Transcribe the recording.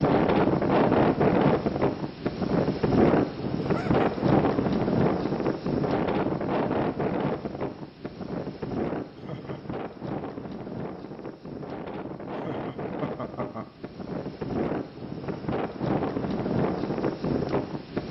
(no speech)